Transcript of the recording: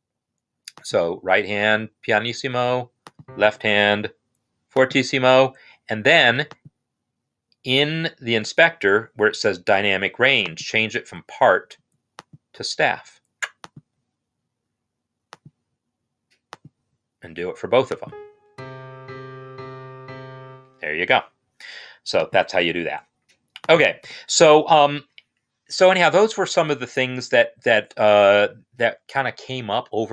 So right hand, pianissimo, left hand, fortissimo, and then in the inspector where it says dynamic range, change it from part to staff. And do it for both of them. There you go. So that's how you do that. Okay, so anyhow, those were some of the things that kind of came up over